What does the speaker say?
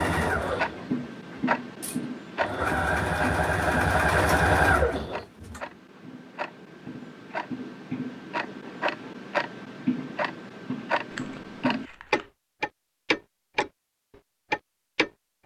(no speech)